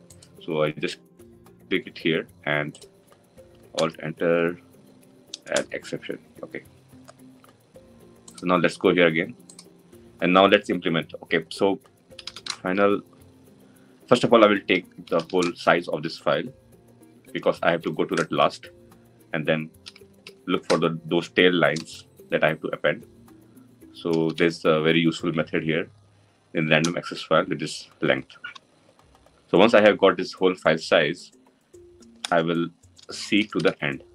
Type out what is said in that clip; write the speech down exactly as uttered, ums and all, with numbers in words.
So I just click it here and Alt Enter, add exception. Okay. So now let's go here again, and now let's implement. Okay. So final. First of all, I will take the whole size of this file because I have to go to that last and then look for the those tail lines that I have to append. So there's a very useful method here in random access file, that is length. So once I have got this whole file size, I will seek to the end.